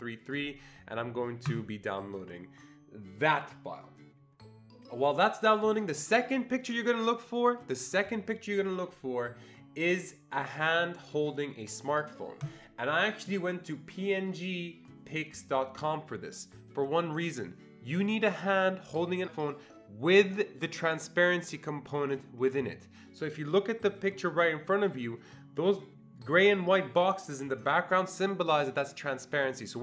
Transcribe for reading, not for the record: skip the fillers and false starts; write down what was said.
3.3, and I'm going to be downloading that file. While that's downloading, the second picture you're gonna look for, is a hand holding a smartphone. And I actually went to pngpics.com for this, for one reason. You need a hand holding a phone with the transparency component within it. So if you look at the picture right in front of you, those gray and white boxes in the background symbolize that that's transparency. So